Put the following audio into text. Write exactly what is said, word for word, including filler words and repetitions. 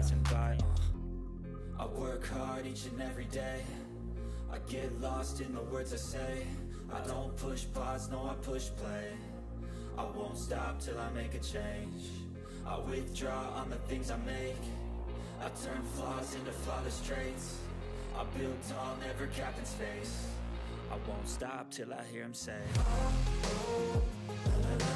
passing by. uh, I work hard each and every day. I get lost in the words I say. I don't push pause, no I push play. I won't stop till I make a change. I withdraw on the things I make. I turn flaws into flawless traits. I build tall, never capped in space. I won't stop till I hear him say, oh, oh.